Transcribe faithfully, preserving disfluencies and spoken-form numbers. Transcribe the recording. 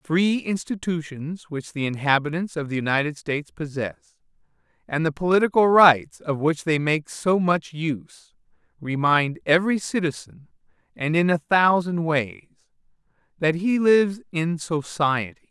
free institutions which the inhabitants of the United States possess, and the political rights of which they make so much use, remind every citizen, and in a thousand ways, that he lives in society,